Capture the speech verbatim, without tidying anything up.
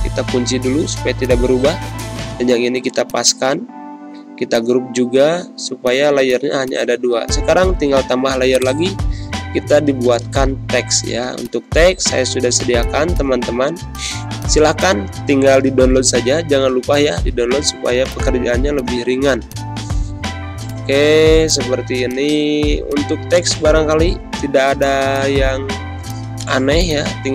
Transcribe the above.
kita kunci dulu supaya tidak berubah, dan yang ini kita paskan, kita grup juga supaya layernya hanya ada dua. Sekarang tinggal tambah layer lagi, kita dibuatkan teks ya. Untuk teks saya sudah sediakan teman-teman, silahkan tinggal di download saja, jangan lupa ya di download supaya pekerjaannya lebih ringan. Oke, seperti ini. Untuk teks barangkali tidak ada yang aneh ya, tinggal